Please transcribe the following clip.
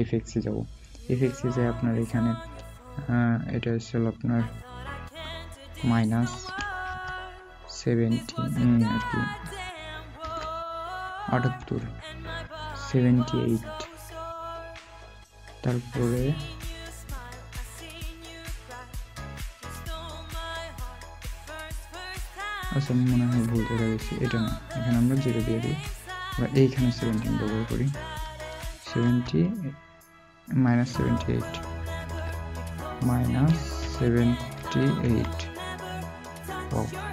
ইফেক্টসে যাব। ইফেক্টসে যাই আপনার এখানে এটা হচ্ছে আপনার -70 আর কি 78 78, তারপরে আচ্ছা মনে হয় ভুল করে গেছি, এটা না, এখানে আমরা 0 দিয়ে দিই বা এইখানে 17 ব্যবহার করি, 70 -78 -78